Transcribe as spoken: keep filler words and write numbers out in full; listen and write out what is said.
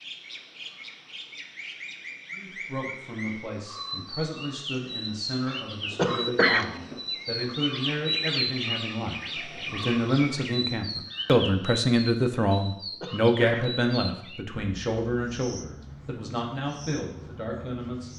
Wrote from the place and presently stood in the center of a disorderly garden that included nearly everything having life within the limits of the encampment. Children pressing into the throng, no gap had been left between shoulder and shoulder that was not now filled with the dark lineaments